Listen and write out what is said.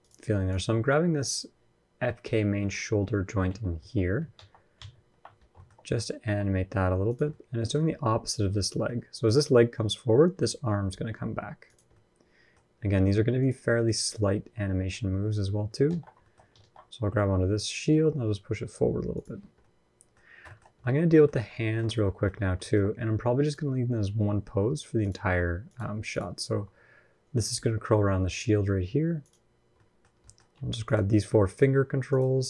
feeling there. So I'm grabbing this FK main shoulder joint in here just to animate that a little bit. And it's doing the opposite of this leg. So as this leg comes forward, this arm's going to come back. Again, these are going to be fairly slight animation moves as well too. So I'll grab onto this shield and I'll just push it forward a little bit. I'm going to deal with the hands real quick now too, and I'm probably just going to leave them as one pose for the entire shot. So this is going to curl around the shield right here. I'll just grab these 4 finger controls